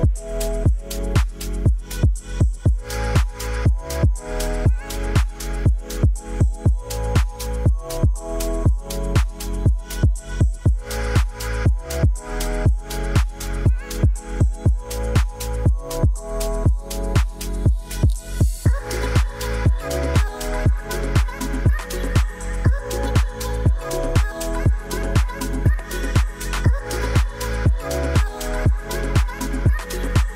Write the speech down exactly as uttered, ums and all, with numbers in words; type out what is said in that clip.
(no speech)